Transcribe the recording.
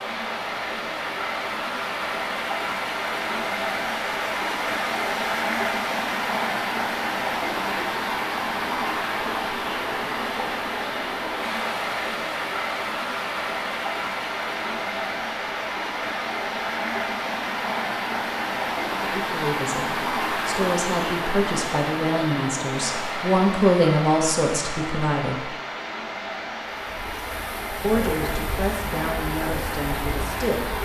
Stores had to be purchased by the whaling masters, warm clothing of all sorts to be provided. Orders to press down the yellowstones with a stick